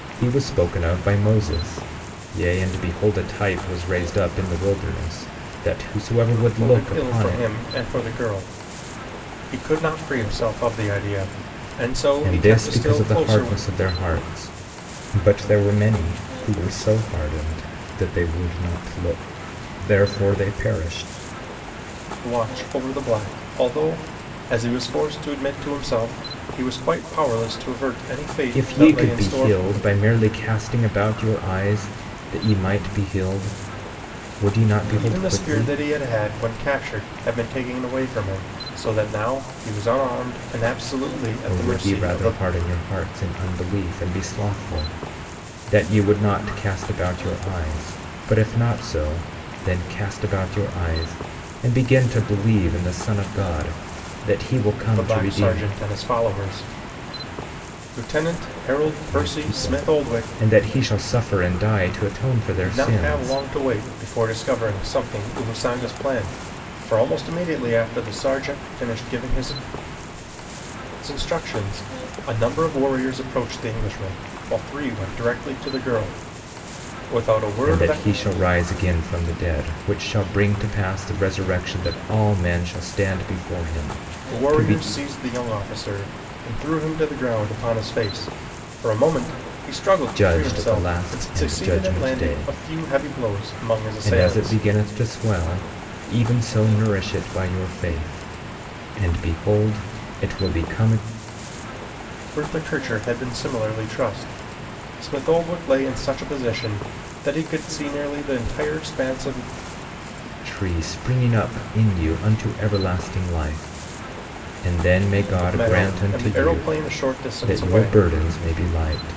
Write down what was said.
he was spoken of by Moses. Yea, and behold, a type was raised up in the wilderness, that whosoever would look upon it. For him and for the girl. He could not free himself of the idea, and so he kept still because of the hardness of their hearts. But there were many who were so hardened that they would not look. Therefore they perished. Watch over the black, although, as he was forced to admit to himself, he was quite powerless to avert any fate. If ye could be healed by merely casting about your eyes, that ye might be healed, would ye not be healed? Even the spirit that he had when captured had been taken away from him, so that now he was unarmed and absolutely at the mercy of the... Or would ye rather harden your hearts in unbelief and be slothful, that ye would not cast about your eyes? But if not so, then cast about your eyes, and begin to believe in the Son of God, that he will come to redeem. The Black Sergeant and his followers, Lieutenant Harold Percy Smith Oldwick, and that he shall suffer and die to atone for their sins. Did not have long to wait before discovering something Umasanga's plan, for almost immediately after the sergeant finished giving his instructions, a number of warriors approached the Englishman, while 3 went directly to the girl. Without a word, and that he shall rise again from the dead, which shall bring to pass the resurrection, that all men shall stand before him. The warriors seized the young officer and threw him to the ground upon his face. For a moment he struggled to free himself, and succeeded in landing a few heavy blows among his assailants. And as it beginneth to swell, even so nourish it by your faith. And behold, it will become... Bertha Kircher had been similarly trussed. Smith Oldwick lay in such a position that he could see nearly the entire expanse of tree springing up in you unto everlasting life. And then may God grant unto you that your burdens may be light.